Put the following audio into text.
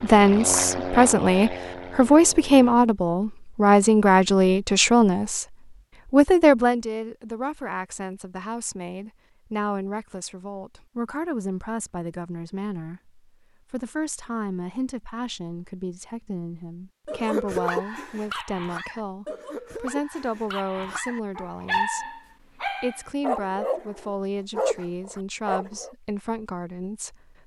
Thence, presently, her voice became audible, rising gradually to shrillness. With it there blended the rougher accents of the housemaid, now in reckless revolt. Ricardo was impressed by the governor's manner. For the first time, a hint of passion could be detected in him. Camberwell, with Denmark Hill, presents a double row of similar dwellings. Its clean breadth, with foliage of trees and shrubs in front gardens,